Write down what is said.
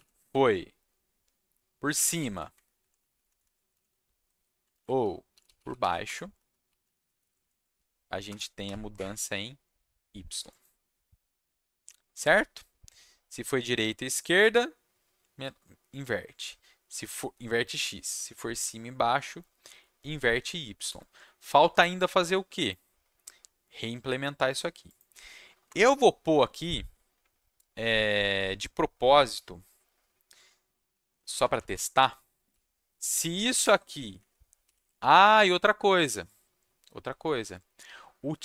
foi por cima ou por baixo, a gente tem a mudança em y. Certo? Se foi direita e esquerda, inverte. Se for, inverte x. Se for cima e baixo, inverte y. Falta ainda fazer o quê? Reimplementar isso aqui. Eu vou pôr aqui, de propósito, só para testar, se isso aqui... Ah, e outra coisa.